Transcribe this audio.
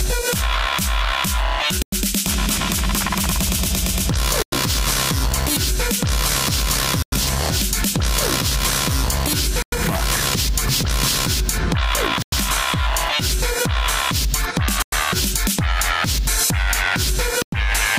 (no speech)